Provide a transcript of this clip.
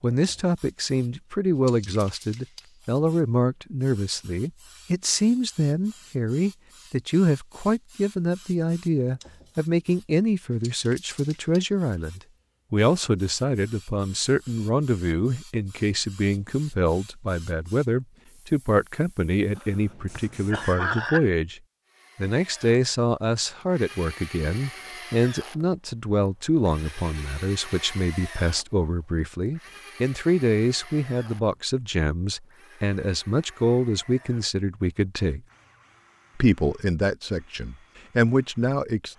When this topic seemed pretty well exhausted, Ella remarked nervously, "It seems then, Harry, that you have quite given up the idea of making any further search for the treasure island." We also decided upon certain rendezvous in case of being compelled by bad weather to part company at any particular part of the voyage. The next day saw us hard at work again, and not to dwell too long upon matters which may be passed over briefly, in 3 days we had the box of gems and as much gold as we considered we could take. People in that section, and which now